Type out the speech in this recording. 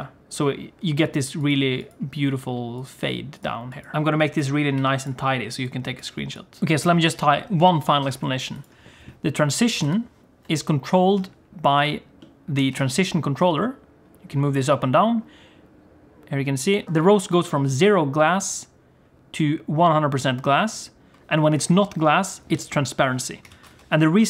So you get this really beautiful fade down here. I'm gonna make this really nice and tidy so you can take a screenshot. Okay, so let me just tie one final explanation. The transition is controlled by the transition controller. You can move this up and down. Here you can see the roast goes from 0 glass to 100% glass. And when it's not glass, it's transparency. And the reason